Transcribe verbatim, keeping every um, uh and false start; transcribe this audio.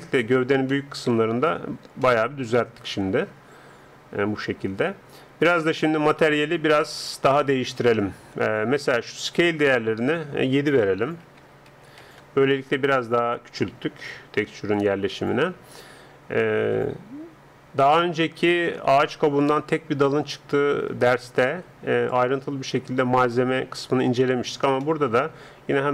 Gövdenin büyük kısımlarında bayağı bir düzelttik şimdi. Yani bu şekilde. Biraz da şimdi materyali biraz daha değiştirelim. Ee, mesela şu scale değerlerini yedi verelim. Böylelikle biraz daha küçülttük tekstürün yerleşimine. Ee, daha önceki ağaç kabuğundan tek bir dalın çıktığı derste e, ayrıntılı bir şekilde malzeme kısmını incelemiştik. Ama burada da yine hemen